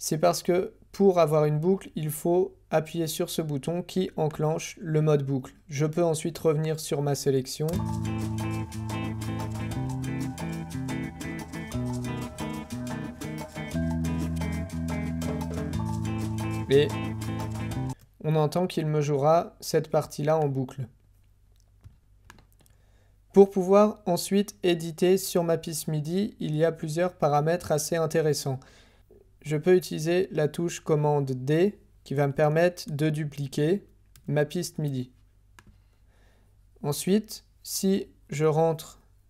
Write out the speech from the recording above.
C'est parce que pour avoir une boucle, il faut appuyer sur ce bouton qui enclenche le mode boucle. Je peux ensuite revenir sur ma sélection. Et on entend qu'il me jouera cette partie-là en boucle. Pour pouvoir ensuite éditer sur ma piste MIDI, il y a plusieurs paramètres assez intéressants. Je peux utiliser la touche commande D qui va me permettre de dupliquer ma piste MIDI. Ensuite, si je rentre